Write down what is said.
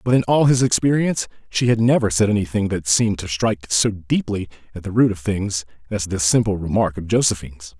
But in all his experience, she had never said anything that seemed to strike so deeply at the root of things as this simple remark of Josephine's.